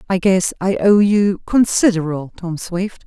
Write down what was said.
I guess I owe you considerable, Tom Swift.